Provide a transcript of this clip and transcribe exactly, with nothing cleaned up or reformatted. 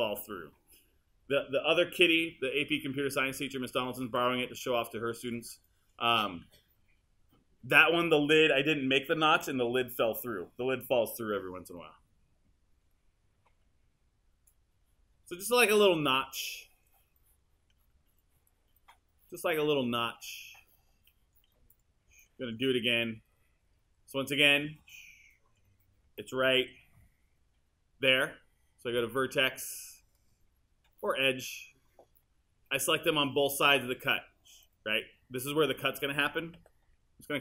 fall through. The, the other Kitty, the A P Computer Science teacher, Miss Donaldson's borrowing it to show off to her students. Um, that one, the lid, I didn't make the notch, and the lid fell through. The lid falls through every once in a while. So just like a little notch. Just like a little notch. Gonna do it again. So once again, it's right there. So I go to vertex or edge. I select them on both sides of the cut, right? This is where the cut's gonna happen.